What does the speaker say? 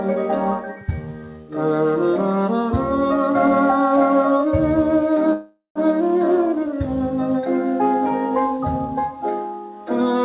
(no speech)